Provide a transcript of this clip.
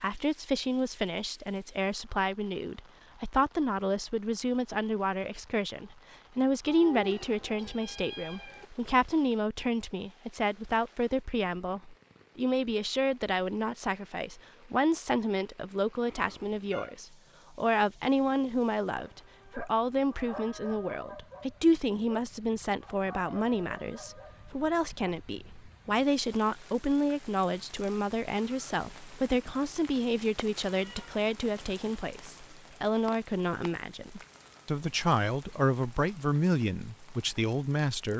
After its fishing was finished and its air supply renewed, I thought the Nautilus would resume its underwater excursion, and I was getting ready to return to my stateroom, when Captain Nemo turned to me and said without further preamble: "You may be assured that I would not sacrifice one sentiment of local attachment of yours, or of any one whom I loved, for all the improvements in the world." I do think he must have been sent for about money matters, for what else can it be? Why they should not openly acknowledge to her mother and herself what their constant behavior to each other declared to have taken place, Elinor could not imagine. Of the child are of a bright vermilion, which the old master,